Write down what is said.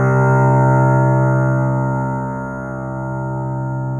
(no speech)